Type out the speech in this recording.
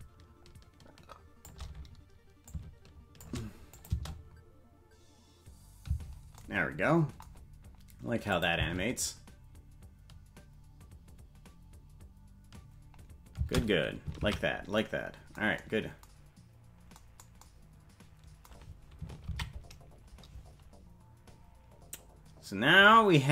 There we go. I like how that animates. Good, good. Like that, like that. Alright, good. So now we have